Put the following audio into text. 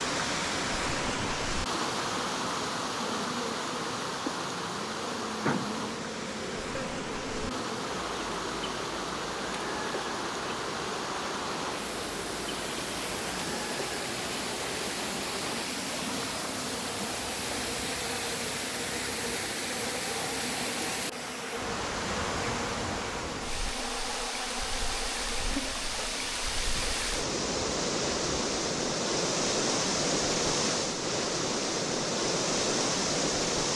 (no speech)